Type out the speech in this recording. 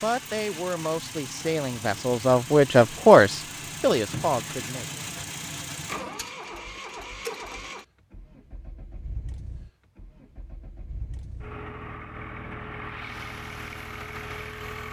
but they were mostly sailing vessels, of which, of course, Phileas Fogg could make.